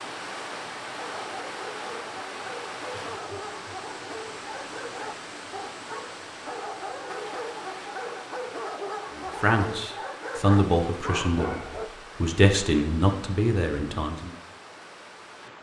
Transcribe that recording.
France, thunderbolt of Christendom, was destined not to be there in time.